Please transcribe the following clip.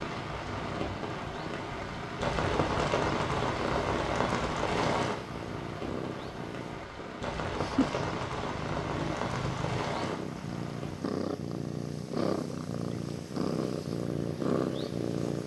(no speech)